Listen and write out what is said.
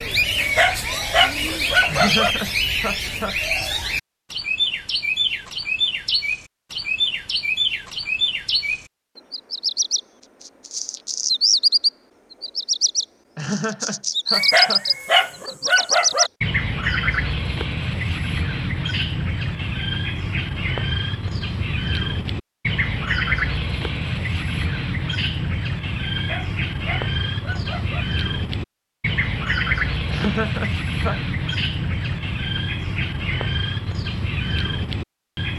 (no speech)